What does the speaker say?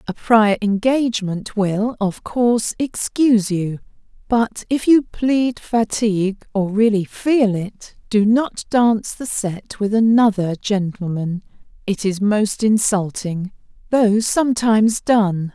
A prior engagement will, of course, excuse you, but if you plead fatigue or really feel it, do not dance the set with another gentleman. It is most insulting, though sometimes done.